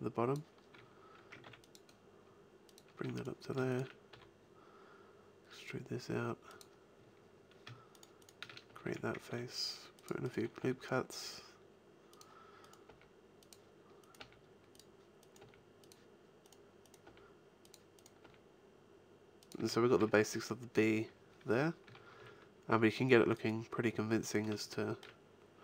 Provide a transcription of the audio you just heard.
the bottom. Bring that up to there. Extrude this out. Create that face. Put in a few loop cuts. And so we've got the basics of the bee there. But you can get it looking pretty convincing as to